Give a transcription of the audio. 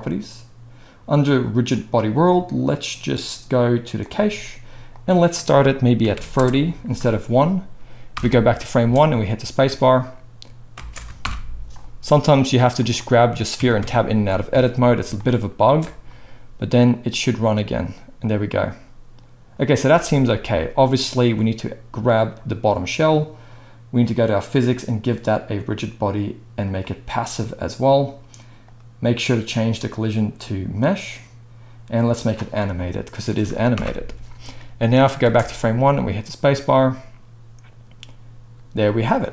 properties. Under rigid body world, let's just go to the cache and let's start it maybe at 30 instead of 1. We go back to frame 1 and we hit the spacebar. Sometimes you have to just grab your sphere and tab in and out of edit mode. It's a bit of a bug, but then it should run again. And there we go. Okay, so that seems okay. Obviously, we need to grab the bottom shell. We need to go to our physics and give that a rigid body and make it passive as well. Make sure to change the collision to mesh. And let's make it animated because it is animated. And now if we go back to frame 1 and we hit the spacebar, there we have it.